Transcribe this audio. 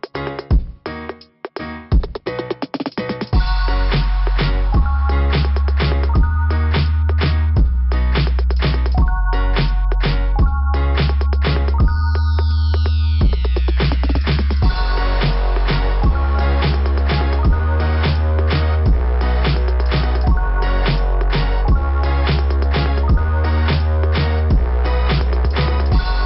(no speech)